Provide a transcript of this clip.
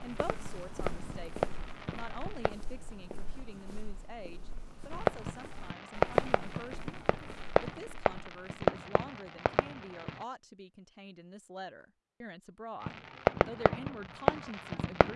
and both sorts are mistaken, not only in fixing and computing the moon's age, but also sometimes in finding the first moon. But this controversy is longer than can be or ought to be contained in this letter. Appearance abroad, though their inward consciences agree